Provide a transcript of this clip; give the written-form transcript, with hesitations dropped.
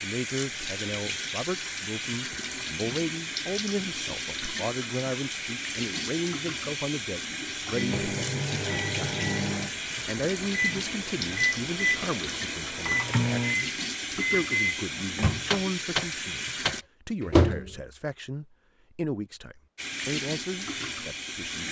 Major Paganel, Robert Wilson, Mulrady, Alderman himself, applauded Glenarvan Street and ranged himself on the deck, ready to execute his captain. And as we could discontinue even this harmless superintendence of actions, if there isn't good reason shown for continuing, to your entire satisfaction, in a week's time. And it answers that petition